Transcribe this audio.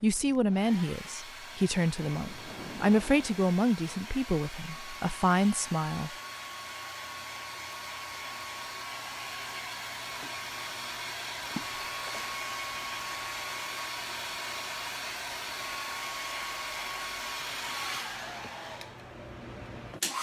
You see what a man he is." He turned to the monk. "I'm afraid to go among decent people with him." A fine smile.